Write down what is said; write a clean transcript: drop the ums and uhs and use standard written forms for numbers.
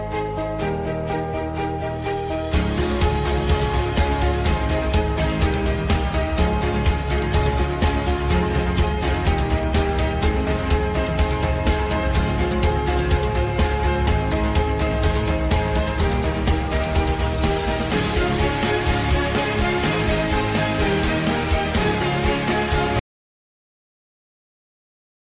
(no speech)